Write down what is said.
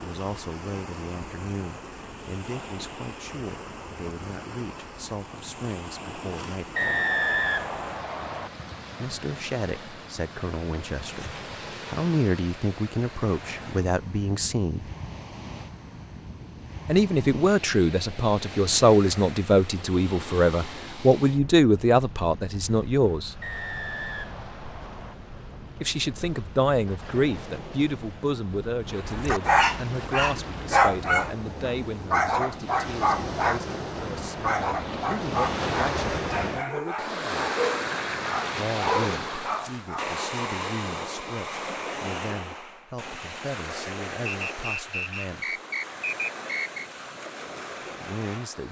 It was also late in the afternoon, and Dick was quite sure they would not reach Sulphur Springs before nightfall. "Mr. Shattuck," said Colonel Winchester, "how near do you think we can approach without being seen?" "And even if it were true that a part of your soul is not devoted to evil forever, what will you do with the other part that is not yours? If she should think of dying of grief, that beautiful bosom would urge her to live, and her glass would persuade her, and the day when her exhausted tears give place to the first smile, who will not congratulate her on her recovery?" All men, eager to see the Union squelched, will then help the Confederacy in every possible manner. Winds that